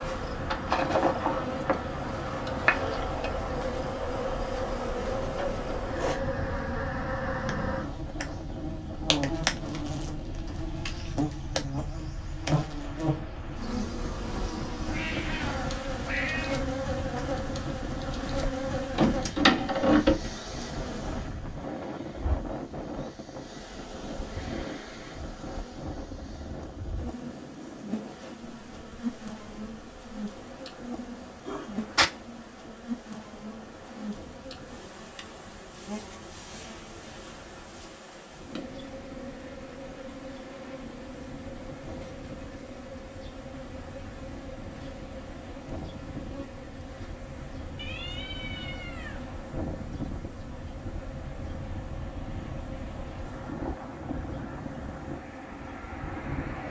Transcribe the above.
(no speech)